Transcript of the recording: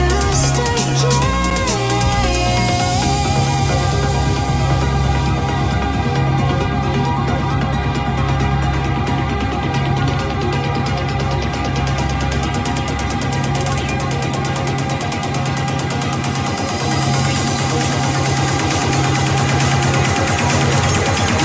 (no speech)